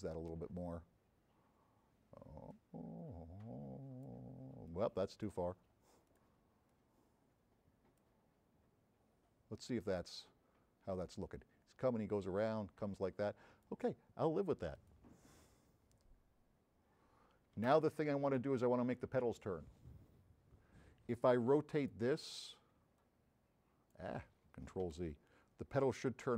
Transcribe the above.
that a little bit more. Well, that's too far. Let's see if that's how that's looking. He's coming, he goes around, comes like that. Okay, I'll live with that. Now the thing I want to do is I want to make the petals turn. If I rotate this, Control Z, the petal should turn